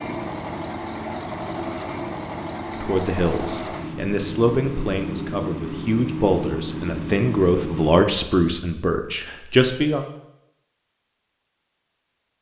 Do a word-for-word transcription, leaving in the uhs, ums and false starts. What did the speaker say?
toward the hills, and this sloping plain was covered with huge boulders and a thin growth of large spruce and birch. Just beyond